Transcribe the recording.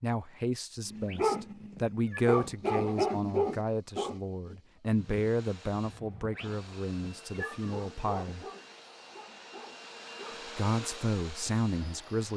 Now haste is best, that we go to gaze on our Geatish lord, and bear the bountiful breaker of rings to the funeral pyre. God's foe sounding his grisly